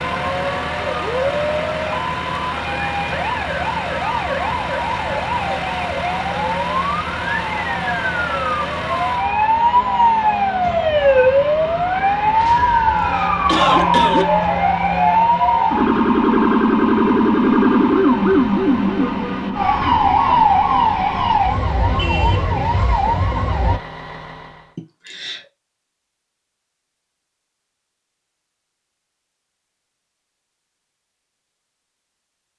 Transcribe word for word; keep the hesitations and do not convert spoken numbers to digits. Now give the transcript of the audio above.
(no speech)